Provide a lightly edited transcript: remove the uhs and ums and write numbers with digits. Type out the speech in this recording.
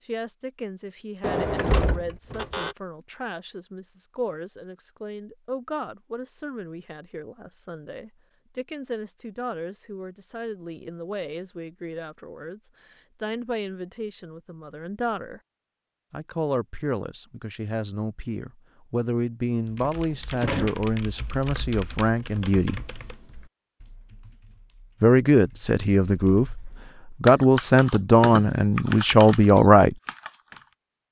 She asked Dickens if he had ever read such infernal trash as Mrs. Gore's, and exclaimed, "Oh God, what a sermon we had here last Sunday!" Dickens and his 2 daughters, who were decidedly in the way, as we agreed afterwards, dined by invitation with the mother and daughter. I call her peerless because she has no peer, whether it be in bodily stature or in the supremacy of rank and beauty. "Very good," said he of the Grove. "God will send the dawn and we shall be all right."